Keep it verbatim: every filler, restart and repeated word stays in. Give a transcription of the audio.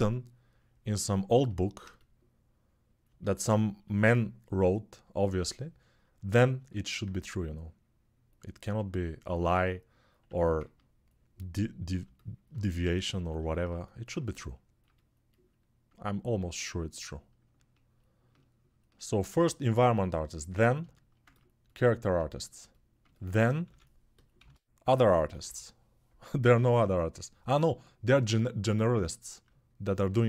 written in some old book that some man wrote, obviously, then it should be true, you know. It cannot be a lie or de de deviation or whatever. It should be true. I'm almost sure it's true. So first environment artists, then character artists, then other artists. There are no other artists. Ah no, they are gen generalists that are doing